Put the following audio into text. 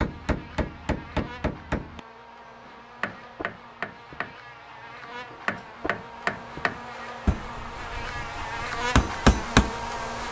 (no speech)